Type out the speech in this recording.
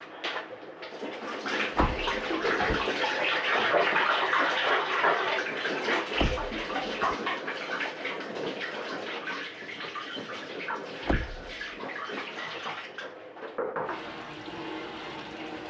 (no speech)